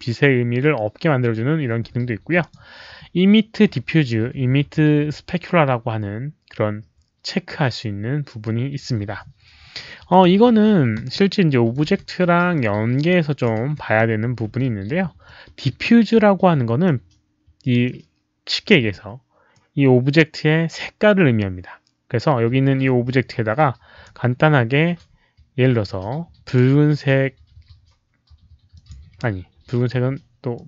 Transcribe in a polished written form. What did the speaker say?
빛의 의미를 없게 만들어주는 이런 기능도 있고요. 이미트 디퓨즈, 이미트 스페큘라라고 하는 그런 체크할 수 있는 부분이 있습니다. 이거는 실제 이제 오브젝트랑 연계해서 좀 봐야 되는 부분이 있는데요. 디퓨즈라고 하는 거는 쉽게 얘기해서 이 오브젝트의 색깔을 의미합니다. 그래서 여기 있는 이 오브젝트에다가 간단하게 예를 들어서 붉은색은 또